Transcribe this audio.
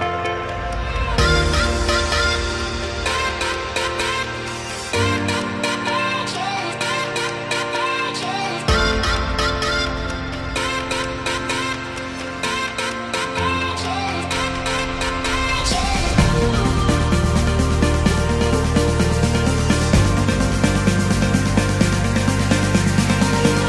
(no speech)